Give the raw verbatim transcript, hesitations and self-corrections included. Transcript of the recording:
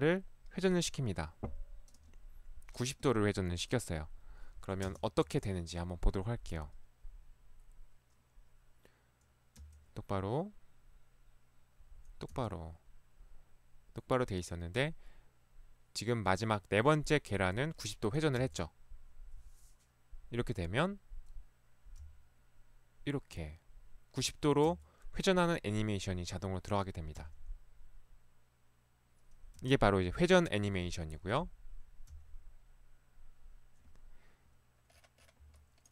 를 회전을 시킵니다. 구십 도를 회전을 시켰어요. 그러면 어떻게 되는지 한번 보도록 할게요. 똑바로 똑바로 똑바로 돼 있었는데 지금 마지막 네 번째 계란은 구십 도 회전을 했죠. 이렇게 되면 이렇게 구십 도로 회전하는 애니메이션이 자동으로 들어가게 됩니다. 이게 바로 이제 회전 애니메이션이고요.